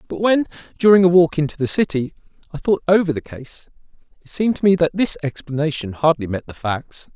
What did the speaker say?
But when, during a walk into the city, I thought over the case, it seemed to me that this explanation hardly met the facts.